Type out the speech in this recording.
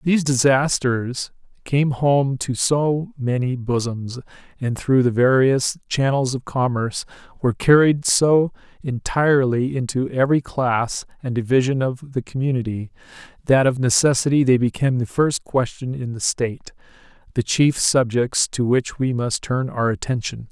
These disasters came home to so many bosoms, and through the various channels of commerce were carried so entirely into every class and division of the community that of necessity they became the first question in the state, the chief subjects to which we must turn our attention.